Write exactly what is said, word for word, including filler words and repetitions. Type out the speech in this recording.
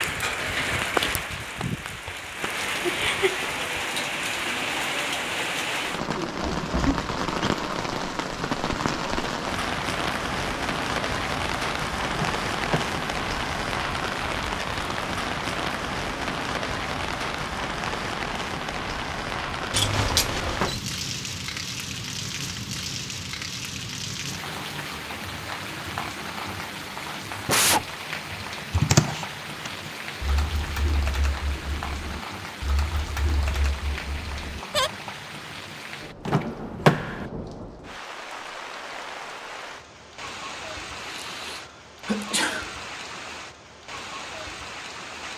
(no speech)